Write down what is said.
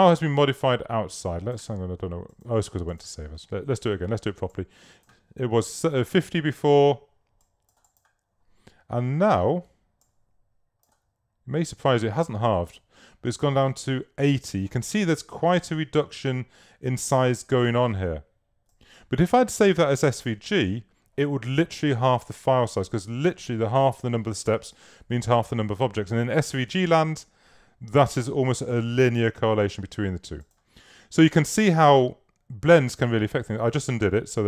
Car has been modified outside. Let's, I don't know. Oh, it's because I went to save us. Let's do it again. Let's do it properly. It was 50 before. And now, it may surprise you, it hasn't halved, but it's gone down to 80. You can see there's quite a reduction in size going on here. But if I'd saved that as SVG, it would literally half the file size, because literally the half the number of steps means half the number of objects. And in SVG land, that is almost a linear correlation between the two. So you can see how blends can really affect things. I just undid it. So